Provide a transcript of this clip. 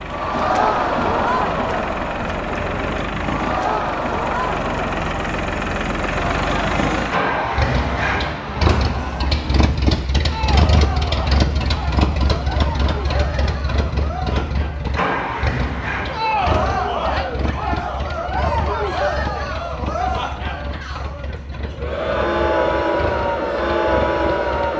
(no speech)